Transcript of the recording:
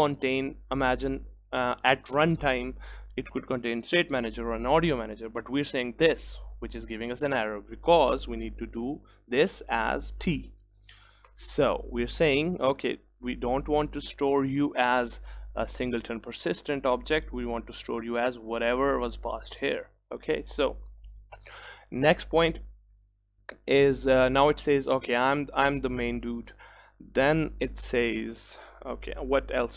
contain, imagine at runtime it could contain state manager or an audio manager, but we're saying this, which is giving us an error because we need to do this as T. So we're saying, okay, we don't want to store you as a singleton persistent object, we want to store you as whatever was passed here. Okay, so next point is now it says, okay, I'm the main dude. Then it says, okay, what else